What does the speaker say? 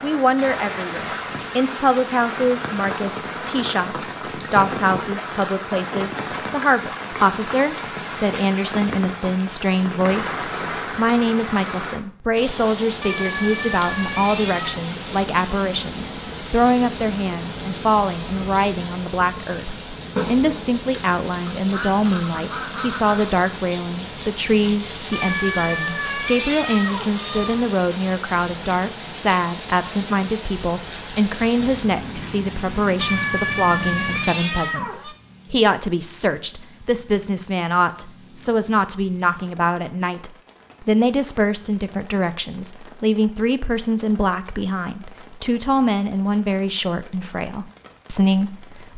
We wander everywhere, into public houses, markets, tea shops, doss houses, public places, the harbor. "Officer," said Anderson in a thin, strained voice, "my name is Michelson." Gray soldiers' figures moved about in all directions like apparitions, throwing up their hands and falling and writhing on the black earth. Indistinctly outlined in the dull moonlight, he saw the dark railing, the trees, the empty garden. Gabriel Anderson stood in the road near a crowd of dark, sad, absent-minded people and craned his neck to see the preparations for the flogging of 7 peasants. He ought to be searched. This businessman ought, so as not to be knocking about at night. Then they dispersed in different directions, leaving 3 persons in black behind, 2 tall men and 1 very short and frail. Listening,